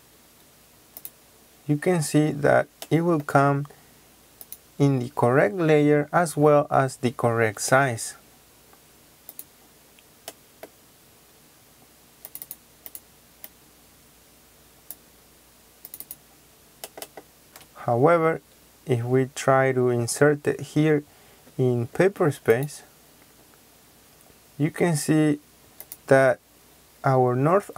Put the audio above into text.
you can see that it will come in the correct layer as well as the correct size. However, if we try to insert it here in Paperspace, you can see that our North